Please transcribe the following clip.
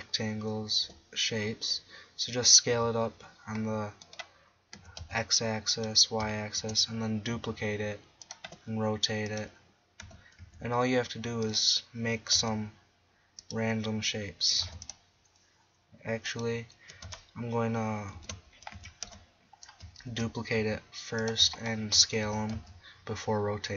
rectangles shapes. So just scale it up on the x-axis, y-axis, and then duplicate it and rotate it. And all you have to do is make some random shapes. Actually, I'm going to duplicate it first and scale them before rotating.